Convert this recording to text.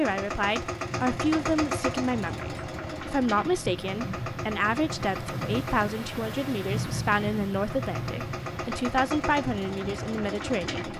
I replied, are a few of them that stick in my memory. If I'm not mistaken, an average depth of 8,200 meters was found in the North Atlantic and 2,500 meters in the Mediterranean.